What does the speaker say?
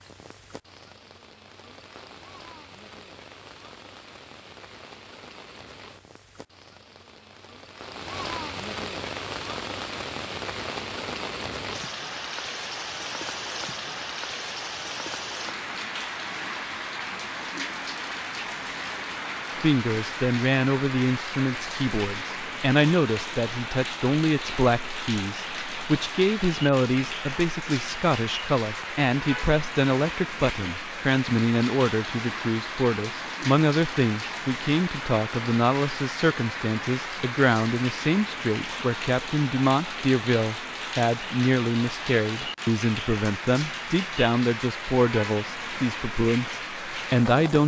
Fingers then ran over the instrument's keyboards, and I noticed that he touched only its black keys, which gave his melodies a basically Scottish color, and he pressed an electric button, transmitting an order to the crew's quarters. Among other things, we came to talk of the Nautilus's circumstances aground in the same strait where Captain Dumont d'Urville had nearly miscarried. Reason to prevent them? Deep down they're just poor devils, these Papuans, and I don't